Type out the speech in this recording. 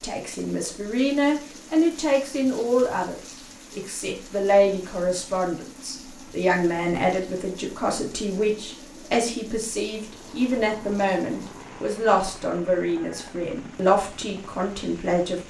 takes in Miss Verena, and it takes in all others, except the lady correspondents, the young man added with a jocosity which, as he perceived, even at the moment, was lost on Verena's friend. Lofty, contemplative